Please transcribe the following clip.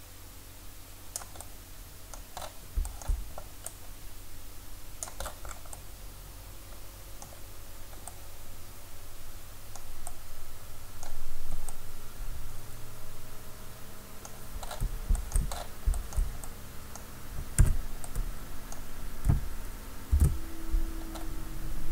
(no speech)